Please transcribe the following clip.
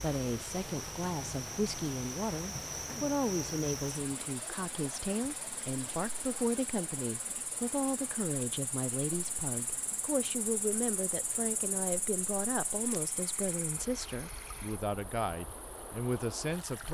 but a second glass of whiskey and water would always enable him to cock his tail and bark before the company with all the courage of my lady's pug. Of course, you will remember that Frank and I have been brought up almost as brother and sister. Without a guide, and with a sense of